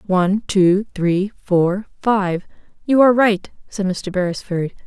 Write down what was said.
1, 2, 3, 4, 5. You are right, said Mr. Beresford.